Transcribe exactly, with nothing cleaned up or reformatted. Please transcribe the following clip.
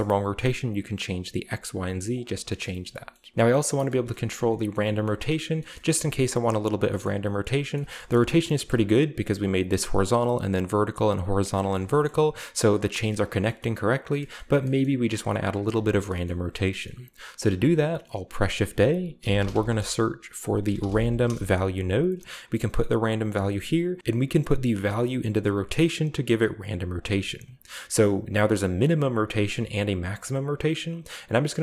the wrong rotation, you can change the X, Y, and Z just to change that. Now I also want to be able to control the random rotation, just in case I want a little bit of random rotation. The rotation is pretty good because we made this horizontal and then vertical and horizontal and vertical, so the chains are connecting correctly, but maybe we just want to add a little bit of random rotation. So to do that, I'll press Shift A, and we're going to search for the random value node. We can put the random value here, and we can put the value into the rotation to give it random rotation. So now there's a minimum rotation and a maximum rotation, and I'm just going to